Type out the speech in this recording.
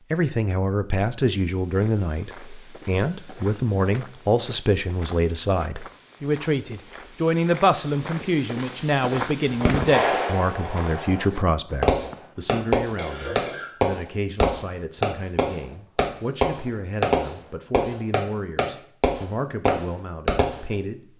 Everything, however, passed as usual during the night, and, with the morning, all suspicion was laid aside. He retreated, joining the bustle and confusion which now was beginning on the deck. Remark upon their future prospects, the scenery around them, with an occasional sight at some kind of game, what should appear ahead of them but 4 Indian warriors, remarkably well mounted, painted,